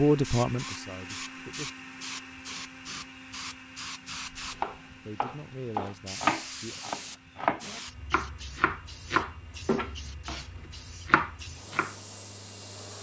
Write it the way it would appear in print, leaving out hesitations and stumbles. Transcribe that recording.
The War Department decided that this... They did not realise that